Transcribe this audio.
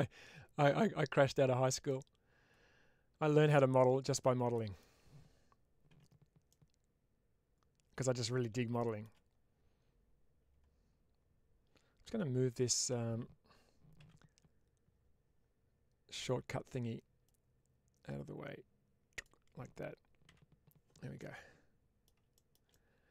I crashed out of high school. I learned how to model just by modeling. Because I just really dig modeling. I'm just going to move this shortcut thingy out of the way. Like that. There we go.